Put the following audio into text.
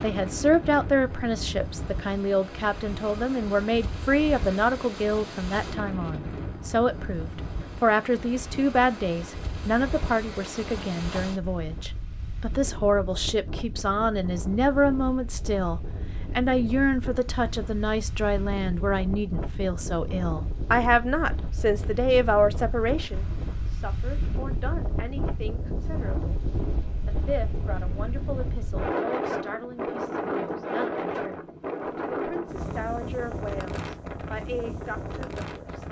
They had served out their apprenticeships, the kindly old captain told them, and were made free of the Nautical Guild from that time on. So it proved, for after these 2 bad days none of the party were sick again during the voyage. But this horrible ship keeps on and is never a moment still, and I yearn for the touch of the nice dry land where I needn't feel so ill. I have not, since the day of our separation, suffered or done anything considerable. The 5th brought a wonderful epistle full of startling pieces of news, none of them true. To the Princess Dowager of Wales, by A. Dr. Douglas.